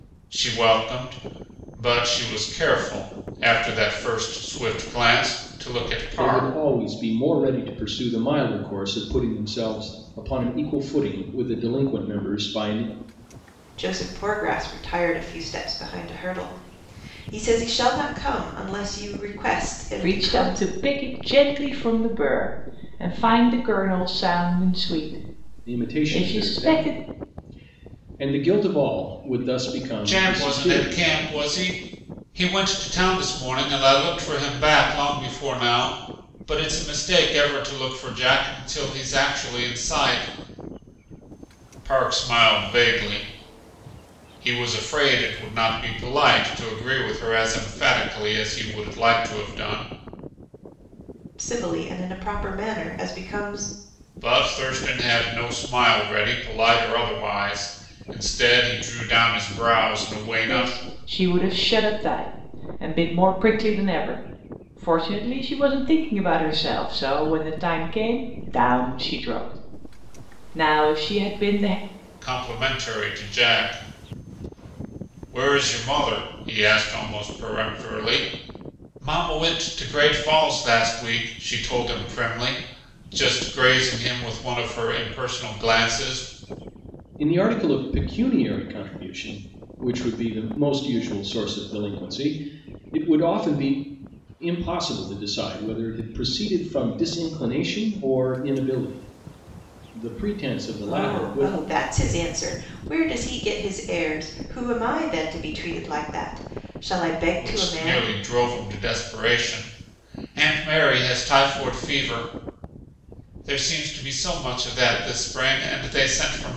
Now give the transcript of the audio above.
She welcomed, but she was careful, after that first swift glance, to look at Parr. They would always be more ready to pursue the milder course of putting themselves upon an equal footing with the delinquent members by... Joseph Poorgrass retired a few steps behind a hurdle. He says he shall not come unless you request him. Reached up to pick it gently from the burr and find the kernel sound and sweet. The imitation. If you suspect it. And the guilt of all would thus become... Jan wasn't at camp, was he? He went to town this morning and I looked for him back long before now. But it's a mistake ever to look for Jack until he's actually in sight. Park smiled vaguely. He was afraid it would not be polite to agree with her as emphatically as he would have liked to have done. Civilly and in a proper manner, as becomes... But Thurston had no smile ready, polite or otherwise. Instead, he drew down his brows in a way not... She would have shut up tight, and bit more prickly than ever. Fortunately, she wasn't thinking about herself, so when the time came, down she dropped. Now, if she had been the... Complimentary to Jack. Where is your mother? He asked almost peremptorily. Mama went to Great Falls last week, she told him primly, just grazing him with one of her impersonal glances. In the article of pecuniary contribution, which would be the most usual source of delinquency, it would often be impossible to decide whether it had proceeded from disinclination or inability. The pretense of the latter would... Oh, that's his answer. Where does he get his heirs? Who am I, then, to be treated like that? Shall I beg to a man? Which nearly drove him to desperation. Aunt Mary has typhoid fever. There seems to be so much of that this spring, and they sent for